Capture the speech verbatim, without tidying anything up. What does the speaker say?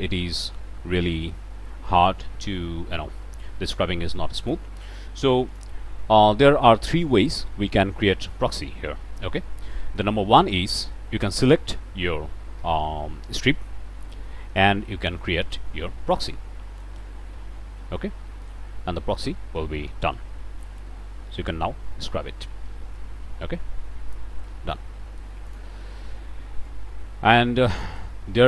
it is really hard to, you know, the scrubbing is not smooth. So uh, there are three ways we can create proxy here. Okay, the number one is you can select your um, strip and you can create your proxy. Okay, and the proxy will be done. So you can now scrub it. Okay, done. And uh, there